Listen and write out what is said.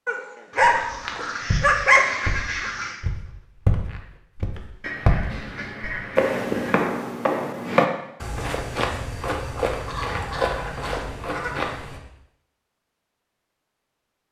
(no speech)